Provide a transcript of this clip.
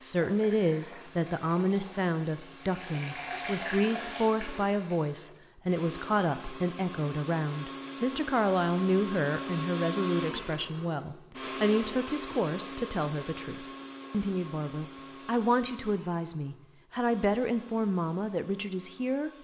Certain it is that the ominous sound of ducking was breathed forth by a voice, and it was caught up and echoed around. Mr. Carlyle knew her and her resolute expression well, and he took his course to tell her the truth. Continued Barbara, I want you to advise me. Had I better inform Mamma that Richard is here,